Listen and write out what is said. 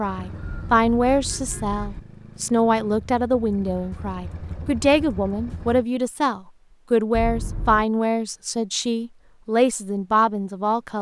cried, "Fine wares to sell." Snow White looked out of the window and cried, "Good day, good woman, what have you to sell?" "Good wares, fine wares," said she, "laces and bobbins of all colors."